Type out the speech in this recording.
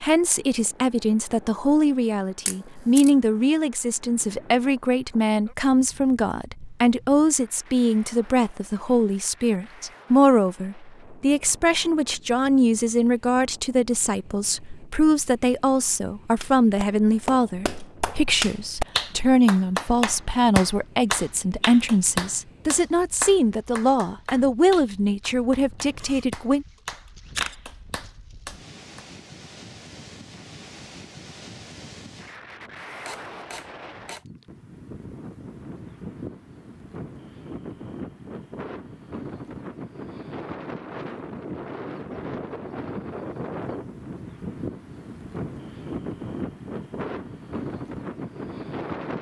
Hence it is evident that the holy reality, meaning the real existence of every great man, comes from God, and owes its being to the breath of the Holy Spirit. Moreover, the expression which John uses in regard to the disciples proves that they also are from the Heavenly Father. Pictures turning on false panels were exits and entrances. Does it not seem that the law and the will of nature would have dictated